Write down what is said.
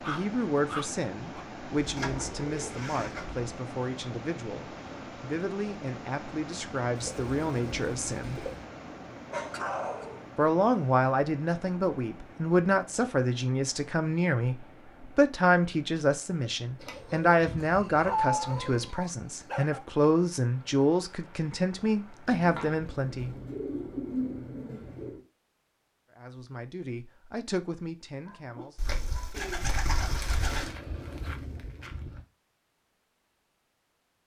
The Hebrew word for sin, which means to miss the mark placed before each individual, vividly and aptly describes the real nature of sin. For a long while I did nothing but weep, and would not suffer the genius to come near me. But time teaches us submission, and I have now got accustomed to his presence, and if clothes and jewels could content me, I have them in plenty. As was my duty, I took with me 10 camels,